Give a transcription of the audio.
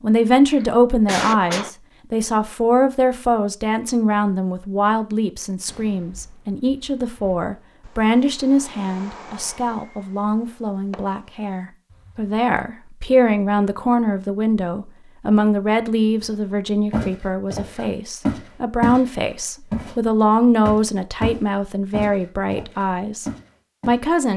When they ventured to open their eyes, they saw 4 of their foes dancing round them with wild leaps and screams, and each of the 4 brandished in his hand a scalp of long flowing black hair. For there, peering round the corner of the window, among the red leaves of the Virginia creeper was a face, a brown face, with a long nose and a tight mouth and very bright eyes. My cousin,